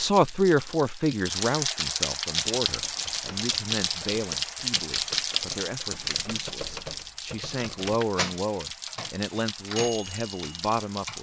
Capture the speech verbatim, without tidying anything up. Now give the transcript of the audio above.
saw three or four figures rouse themselves on board her and recommence bailing feebly, but their efforts were useless. She sank lower and lower, and at length rolled heavily bottom upward